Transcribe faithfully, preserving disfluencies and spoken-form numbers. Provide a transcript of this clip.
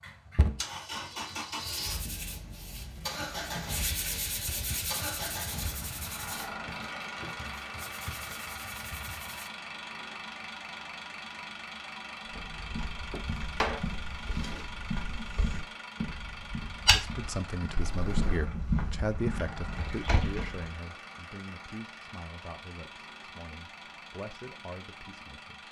Something into his mother's ear, which had the effect of completely reassuring her and bringing a pleased smile about her lips this morning. Blessed are the peacemakers.